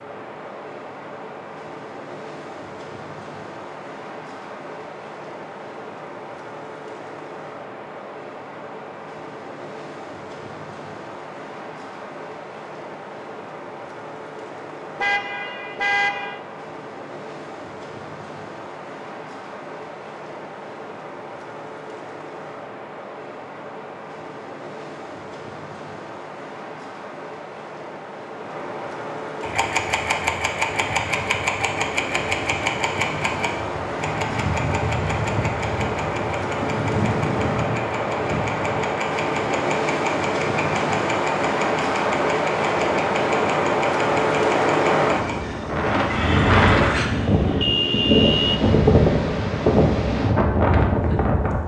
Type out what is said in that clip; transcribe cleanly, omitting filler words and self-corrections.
(no speech)